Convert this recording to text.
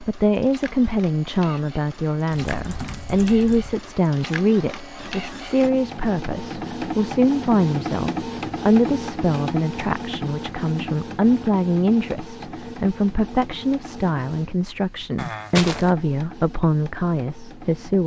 But there is a compelling charm about the Orlando, and he who sits down to read it with serious purpose will soon find himself under the spell of an attraction which comes from unflagging interest and from perfection of style and construction, and the Gavia upon Caius Hesua.